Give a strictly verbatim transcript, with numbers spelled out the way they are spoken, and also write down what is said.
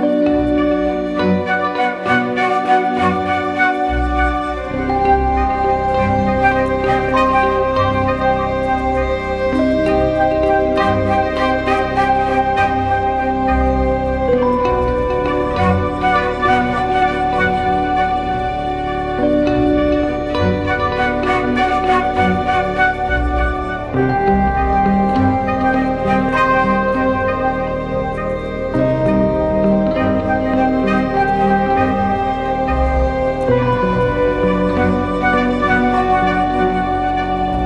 (no speech)